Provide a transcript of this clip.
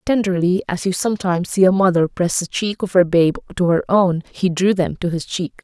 tenderly as you sometimes see a mother press the cheek of her babe to her own. He drew them to his cheek.